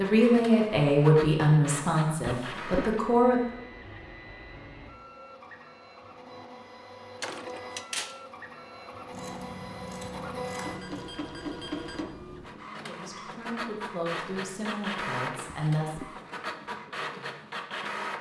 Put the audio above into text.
The relay at A would be unresponsive, but the core of current would flow through similar ports and thus